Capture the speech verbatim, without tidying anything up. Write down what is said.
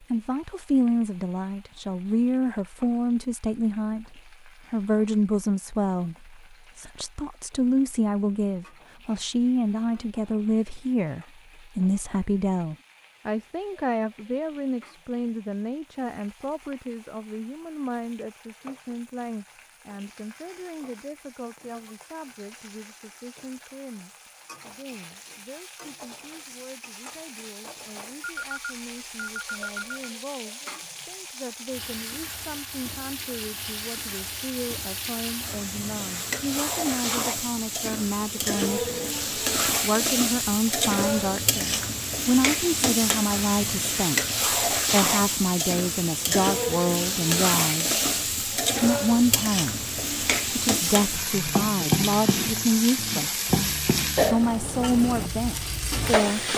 and vital feelings of delight shall rear her form to stately height, her virgin bosom swell. Such thoughts to Lucy I will give, while she and I together live here, in this happy dell. I think I have therein explained the nature and properties of the human mind at sufficient length, and considering the difficulty of the subject with sufficient clearness. Again, those who confuse words with ideals, or with the affirmation which an idea involves, think that they can wish something contrary to what they feel, affirm, or deny. He recognizes upon it her magical initiative, work in her own fine darkness. When I consider how my life is spent, or half my days in this dark world and wide, not one pang, which is death to hide, lodged with me useless, though my soul more bent, for